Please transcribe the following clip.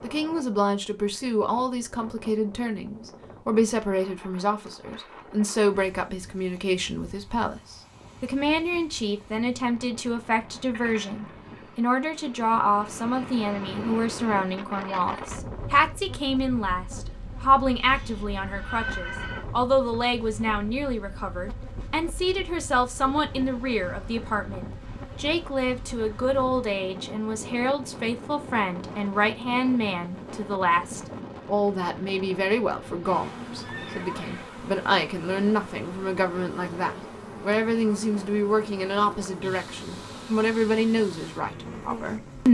The king was obliged to pursue all these complicated turnings, or be separated from his officers, and so break up his communication with his palace. The commander-in-chief then attempted to effect a diversion, in order to draw off some of the enemy who were surrounding Cornwallis. Patsy came in last, hobbling actively on her crutches, although the leg was now nearly recovered, and seated herself somewhat in the rear of the apartment. Jake lived to a good old age and was Harold's faithful friend and right-hand man to the last. All that may be very well for Gauls, said the king, but I can learn nothing from a government like that, where everything seems to be working in an opposite direction from what everybody knows is right and proper.